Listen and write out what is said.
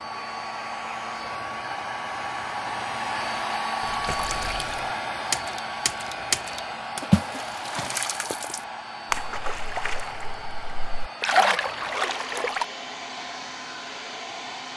(no speech)